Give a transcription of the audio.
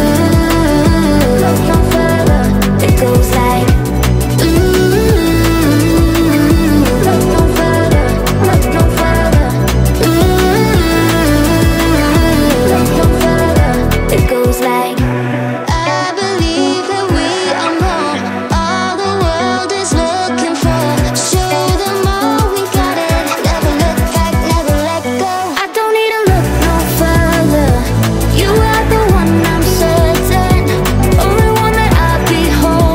Look no further, it goes like look no further, look no further. Look no further, it goes like I believe that we are more, all the world is looking for. Show them all we got it, never look back, never let go. I don't need to look no further, you are the one I'm certain, only one that I behold.